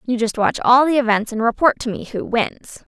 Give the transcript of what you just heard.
You just watch all the events and report to me who wins.